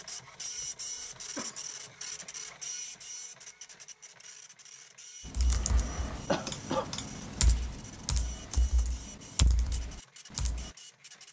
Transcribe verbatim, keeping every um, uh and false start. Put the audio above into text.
(no speech)